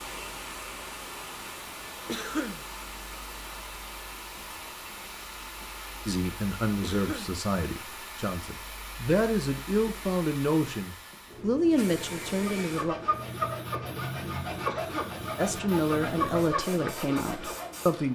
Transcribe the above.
Easy and undeserved society. Johnson. That is an ill-founded notion. Lillian Mitchell turned into the Esther Miller and Ella Taylor came out. Something